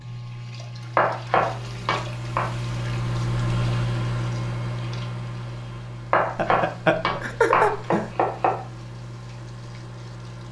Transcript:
(no speech)